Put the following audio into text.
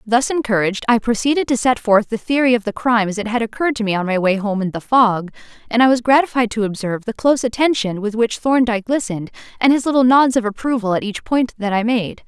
Thus encouraged, I proceeded to set forth the theory of the crime as it had occurred to me on my way home in the fog, and I was gratified to observe the close attention with which Thorndyke listened and his little nods of approval at each point that I made.